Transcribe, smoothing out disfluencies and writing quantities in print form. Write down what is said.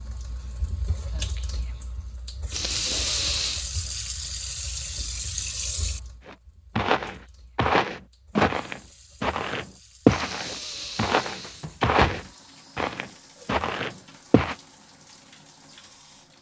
(no speech)